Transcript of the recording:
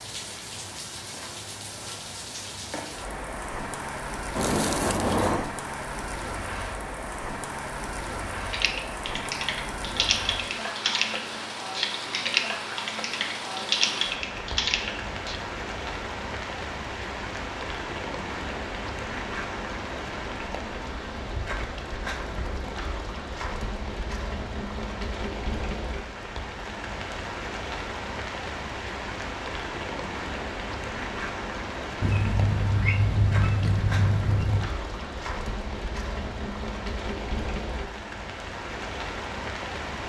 (no speech)